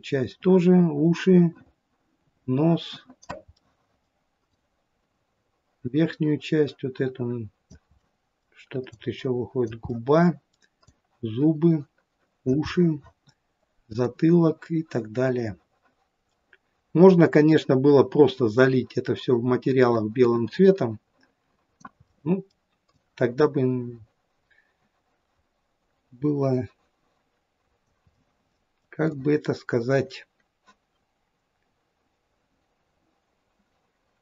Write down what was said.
часть тоже, уши, нос, верхнюю часть, вот эту, что тут еще выходит, губа, зубы, уши, затылок и так далее. Можно, конечно, было просто залить это все в материалах белым цветом. Ну, тогда бы было, как бы это сказать,